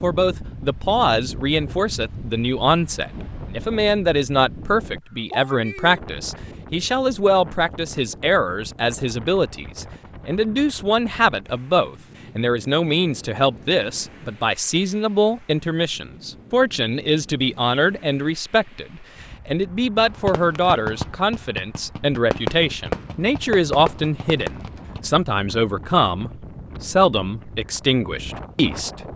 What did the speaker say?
For both the pause reinforceth the new onset. And if a man that is not perfect be ever in practice, he shall as well practice his errors as his abilities, and induce one habit of both. And there is no means to help this, but by seasonable intermissions. Fortune is to be honored and respected, and it be but for her daughters' confidence and reputation. Nature is often hidden, sometimes overcome, seldom extinguished. East.